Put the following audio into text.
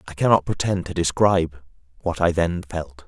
I cannot pretend to describe what I then felt.